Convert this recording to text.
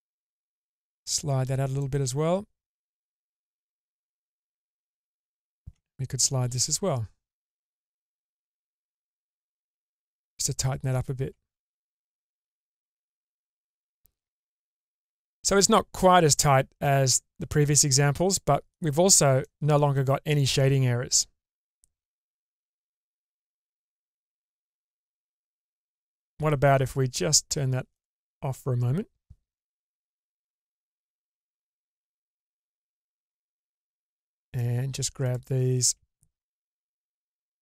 Slide that out a little bit as well. We could slide this as well, just to tighten that up a bit. So it's not quite as tight as the previous examples, but we've also no longer got any shading errors. What about if we just turn that off for a moment? And just grab these